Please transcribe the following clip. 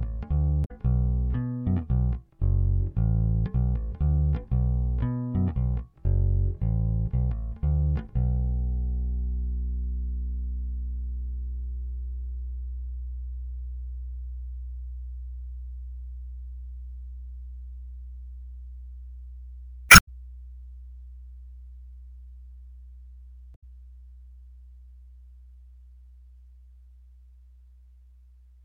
(no speech)